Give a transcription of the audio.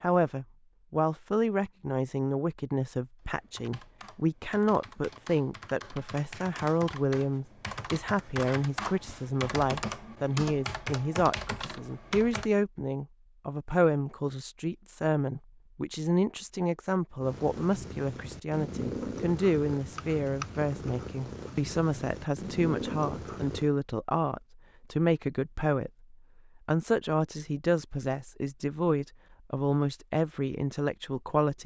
However, while fully recognizing the wickedness of patching, we cannot but think that Professor Harold Williams is happier in his criticism of life than he is in his art criticism. Here is the opening of a poem called A Street Sermon, which is an interesting example of what muscular Christianity can do in the sphere of verse making. Somerset has too much heart and too little art to make a good poet, and such art as he does possess is devoid of almost every intellectual quality